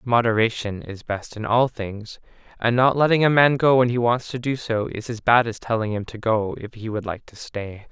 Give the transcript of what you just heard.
Moderation is best in all things, and not letting a man go when he wants to do so is as bad as telling him to go if he would like to stay.